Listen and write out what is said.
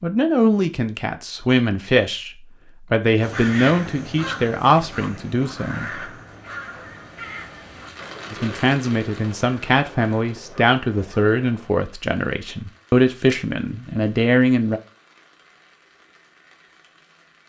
But not only can cats swim and fish, but they have been known to teach their offspring to do so. It's been transmitted in some cat families down to the 3rd and 4th generation. Noted fisherman and a daring and